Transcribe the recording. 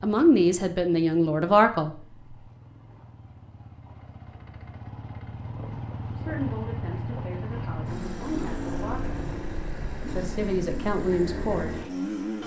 Among these had been the young Lord of Arkell. Certain bold attempts to favor the cause in his own castle of Arkell. Festivities at Count William's court